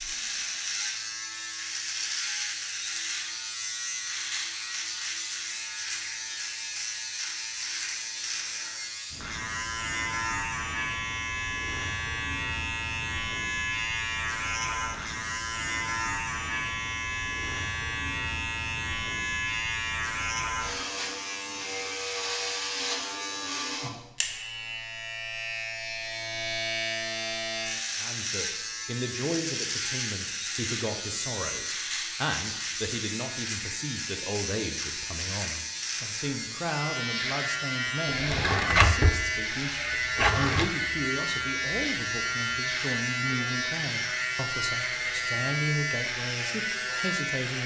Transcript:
In the joys of its attainment, he forgot his sorrows, and that he did not even perceive that old age was coming on. I see the crowd and the blood-stained men ceased speaking, and with eager curiosity all the bookmakers joined the moving crowd. Officer, standing in the gateway as if hesitating